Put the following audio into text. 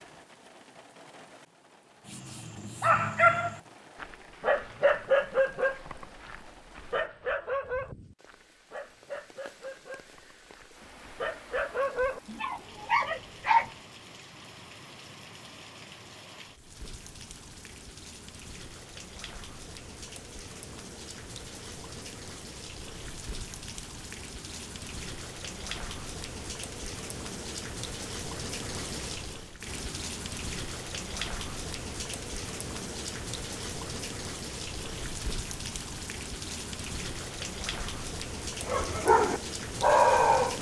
(no speech)